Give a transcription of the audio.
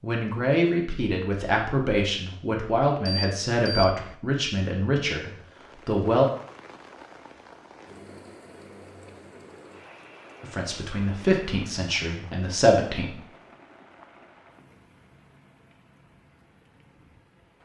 When Gray repeated with approbation what Wildman had said about Richmond and Richard, the difference between the 15th century and the 17th.